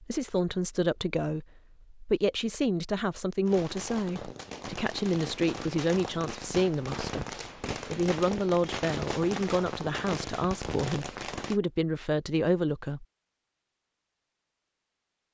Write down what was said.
Mrs. Thornton stood up to go, but yet she seemed to have something more to say. To catch him in the street was his only chance of seeing the master. If he had rung the lodge bell, or even gone up to the house to ask for him, he would have been referred to the overlooker.